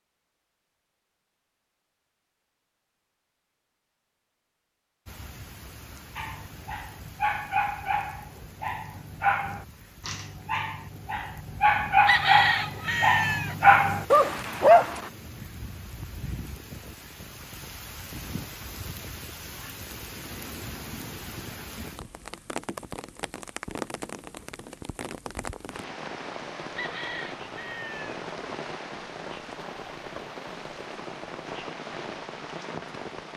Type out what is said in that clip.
(no speech)